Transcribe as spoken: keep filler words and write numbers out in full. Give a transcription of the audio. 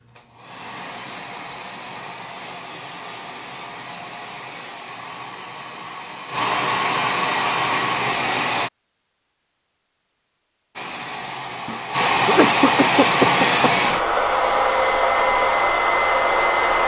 (no speech)